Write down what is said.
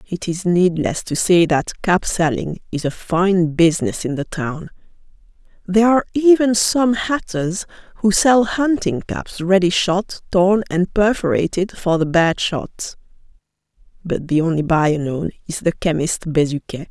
It is needless to say that cab selling is a fine business in the town. There are even some hatters who sell hunting caps ready shot, torn and perforated for the bad shots. But the only buyer known is the chemist Bezuquet.